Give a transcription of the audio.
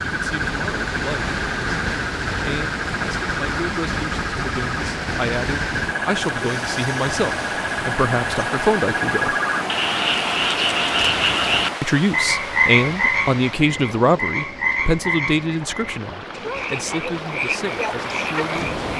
It seems more like life. And as with my New Year's resolutions for the games, I added, I shall be going to see him myself, and perhaps Dr. Thorndyke will go. Use. And, on the occasion of the robbery, penciled a dated inscription on it, and slipped it into the safe as a sure